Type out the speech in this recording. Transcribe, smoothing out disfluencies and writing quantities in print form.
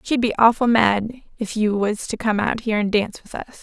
He'd be awful mad if you was to come out here and dance with us."